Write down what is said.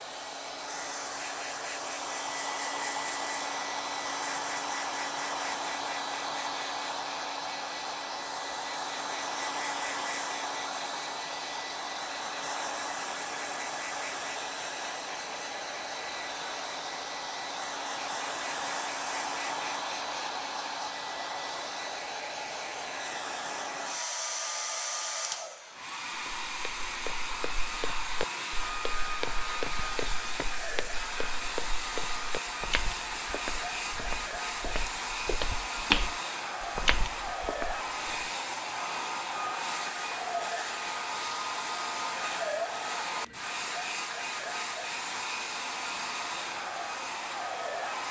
(no speech)